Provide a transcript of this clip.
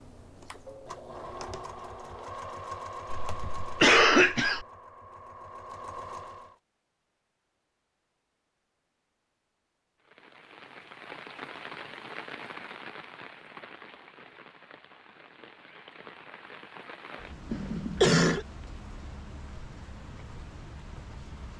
(no speech)